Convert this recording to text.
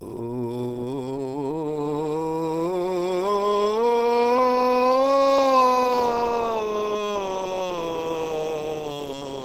(no speech)